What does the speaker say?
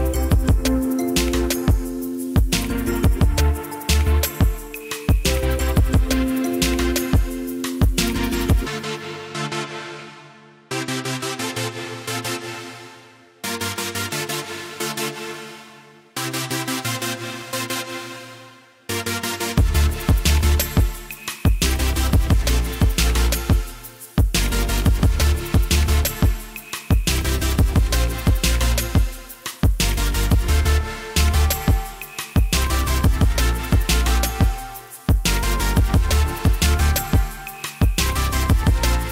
(no speech)